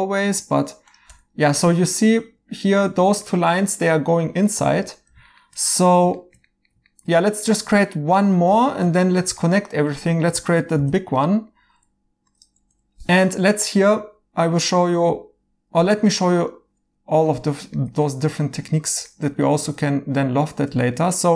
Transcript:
always, but yeah, so you see here, those two lines, they are going inside. So yeah, let's just create one more and then let's connect everything. Let's create that big one. And let's here, I will show you, or let me show you all of those different techniques that we also can then loft that later. So